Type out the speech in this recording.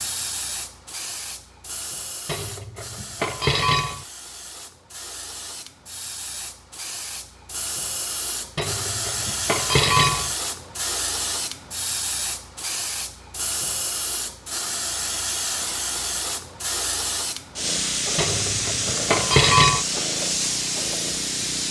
(no speech)